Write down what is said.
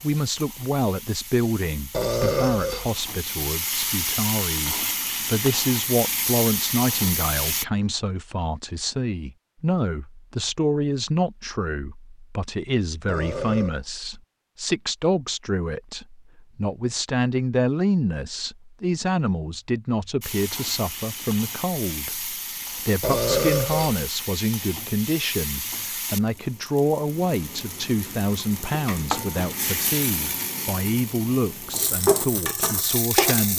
We must look well at this building, the Barrack Hospital of Scutari, for this is what Florence Nightingale came so far to see. No, the story is not true, but it is very famous. 6 dogs drew it. Notwithstanding their leanness, these animals did not appear to suffer from the cold. Their buckskin harness was in good condition, and they could draw a weight of 2,000 pounds without fatigue. By evil looks and thought he saw Shanbhai